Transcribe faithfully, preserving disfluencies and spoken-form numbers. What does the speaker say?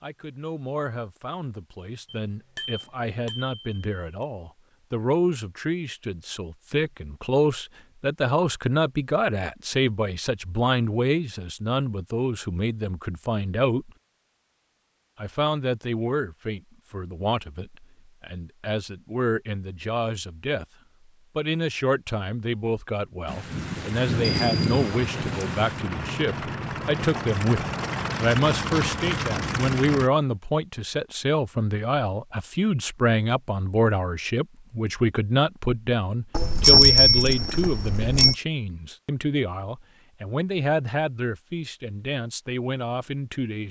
I could no more have found the place than if I had not been there at all. The rows of trees stood so thick and close that the house could not be got at, save by such blind ways as none but those who made them could find out. I found that they were faint for the want of it, and as it were in the jaws of death. But in a short time they both got well, and as they had no wish to go back to the ship, I took them with me. But I must first state that, when we were on the point to set sail from the isle, a feud sprang up on board our ship, which we could not put down till we had laid two of the men in chains into the isle, and when they had had their feast and dance, they went off in two days'